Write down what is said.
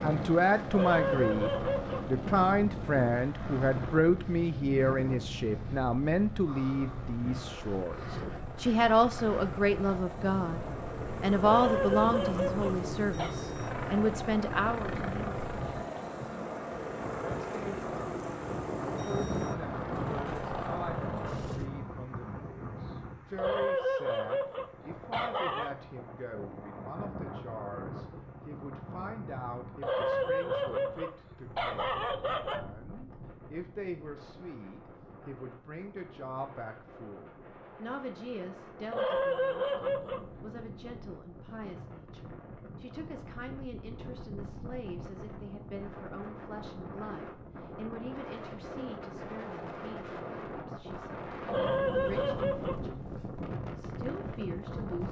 And to add to my grief, the kind friend who had brought me here in his ship now meant to leave these shores. She had also a great love of God, and of all that belonged to his holy service, and would spend hours in ministering. Poor Nina was tired to sleep on the moors. Terry said if I would let him go with one of the jars, he would find out if the springs were fit to drink, and if they were sweet, he would bring the jar back full. Navigius, delicate was of a gentle and pious nature. She took as kindly an interest in the slaves as if they had been of her own flesh and blood, and would even intercede to spare them pains and griefs, she said. Rich in fortune, still fears to lose